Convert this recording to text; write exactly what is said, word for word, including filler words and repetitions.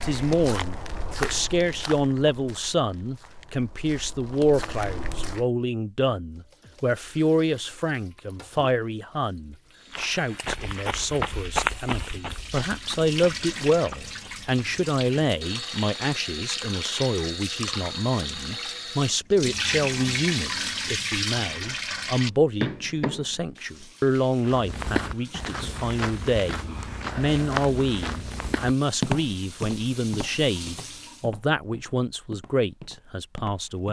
'Tis morn, but scarce yon level sun can pierce the war clouds rolling dun, where furious Frank and fiery Hun shout in their sulphurous canopy. Perhaps I loved it well, and should I lay my ashes in a soil which is not mine, my spirit shall resume it, if we may, unbodied choose a sanctuary. Her long life hath reached its final day. Men are we, and must grieve when even the shade of that which once was great has passed away.